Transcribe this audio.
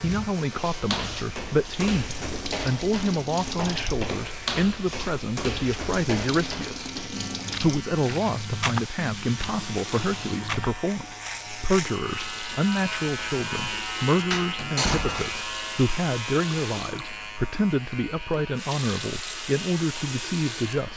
he not only caught the monster, but tamed him, and bore him aloft on his shoulders into the presence of the affrighted Eurystheus, who was at a loss to find a task impossible for Hercules to perform. Perjurers, unnatural children, murderers, and hypocrites, who had, during their lives, pretended to be upright and honorable in order to deceive the just,